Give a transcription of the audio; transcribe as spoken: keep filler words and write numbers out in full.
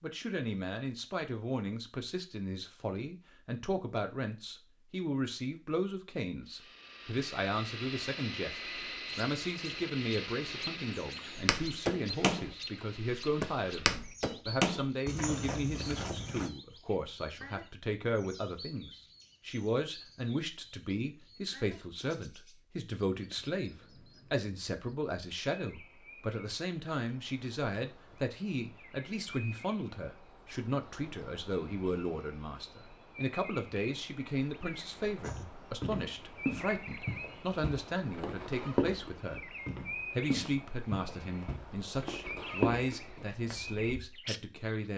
But should any man, in spite of warnings, persist in his folly, and talk about rents, he will receive blows of canes." To this I answered with a second jest: "Rameses has given me a brace of hunting dogs, and two Syrian horses, because he has grown tired of them. Perhaps some day he will give me his mistress too. Of course I shall have to take her with other things. She was, and wished to be, his faithful servant, his devoted slave, as inseparable as his shadow. But at the same time she desired that he, at least when he fondled her, should not treat her as though he were lord and master. In a couple of days she became the prince's favorite, astonished, frightened, not understanding what had taken place with her. Heavy sleep had mastered him, in such wise that his slaves had to carry their